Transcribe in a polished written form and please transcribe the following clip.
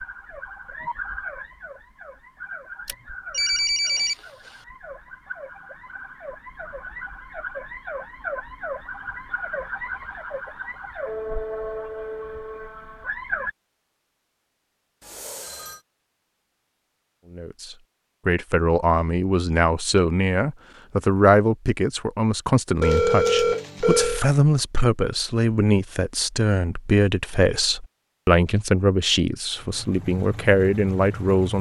Notes. Great Federal Army was now so near that the rival pickets were almost constantly in touch. What fathomless purpose lay beneath that stern, bearded face? Blankets and rubber sheets for sleeping were carried in light rolls on